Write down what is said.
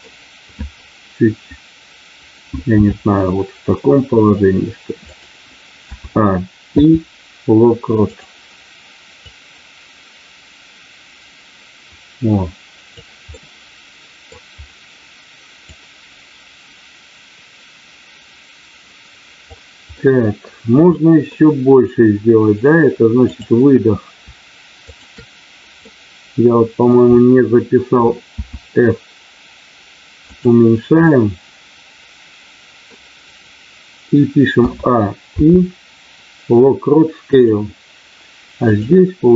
чуть, я не знаю, вот в таком положении, что и локрот. Вот. Так, можно еще больше сделать, да, это значит выдох. Я вот, по-моему, не записал F. Уменьшаем. И пишем A. И Lockrod Scale. А здесь